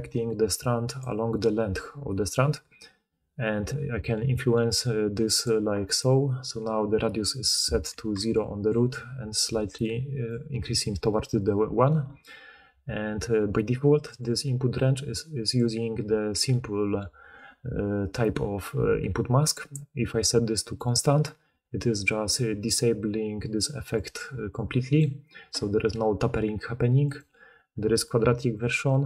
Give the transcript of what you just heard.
connecting the strand along the length of the strand, and I can influence this like so. So now the radius is set to 0 on the root and slightly increasing towards the 1. And by default, this input range is using the simple type of input mask. If I set this to constant, it is just disabling this effect completely, so there is no tapering happening. There is quadratic version,